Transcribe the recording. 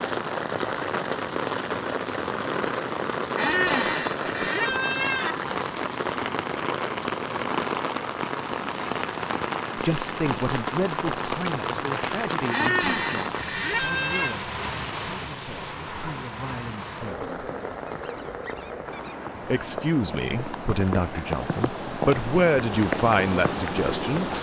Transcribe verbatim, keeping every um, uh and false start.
Just think what a dreadful climax for a tragedy it would be, Jess. Excuse me, put in Doctor Johnson, but where did you find that suggestion?